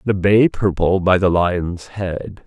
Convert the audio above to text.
The bay purple by the lion's head.